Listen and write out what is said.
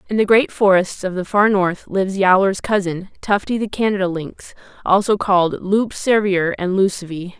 In the great forests of the far north lives Yowler's cousin, Tufty the Canada lynx, also called Loup cervier and lucivee.